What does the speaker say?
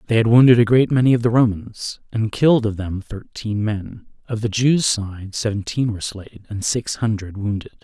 They had wounded a great many of the Romans, and killed of them 13 men. Of the Jews' side 17 were slain, and 600 wounded.